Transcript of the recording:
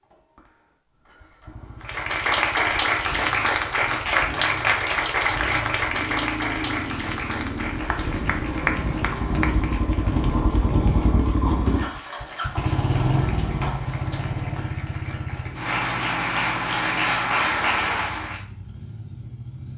(no speech)